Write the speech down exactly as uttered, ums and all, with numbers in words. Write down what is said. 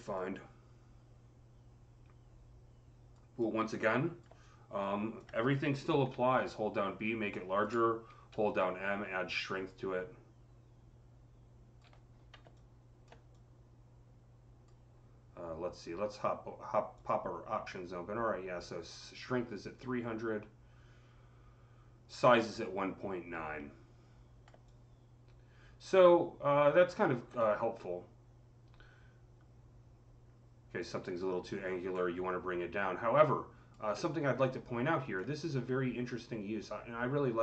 find. But once again, um, everything still applies. Hold down B, make it larger. Hold down M, add strength to it. Uh, let's see, let's hop, hop, pop our options open. All right, yeah, so strength is at three hundred. Size is at one point nine. So uh, that's kind of uh, helpful. Okay, something's a little too angular, you want to bring it down. However, uh, something I'd like to point out here, this is a very interesting use, and I really like